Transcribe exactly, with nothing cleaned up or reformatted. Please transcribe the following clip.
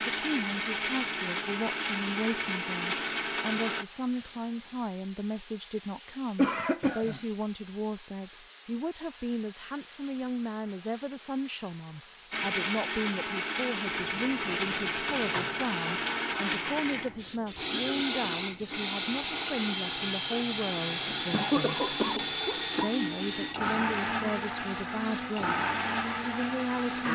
The king and his councillors were watching and waiting there, and as the sun climbed high and the message did not come, those who wanted war said, "He would have been as handsome a young man as ever the sun shone on, had it not been that his forehead was wrinkled into a terrible frown, and the corners of his mouth drawn down as if he had not a friend left in the whole world but Gunther." They know that to render a service was a bad grace, but in reality